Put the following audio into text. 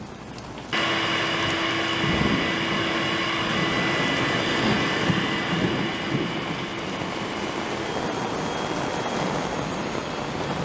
(no speech)